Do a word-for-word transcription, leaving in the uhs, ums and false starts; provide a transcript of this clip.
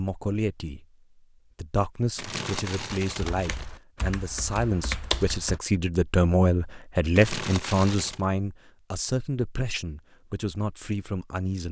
Mokolieti, the darkness which had replaced the light, and the silence which had succeeded the turmoil had left in Franz's mind a certain depression which was not free from uneasiness.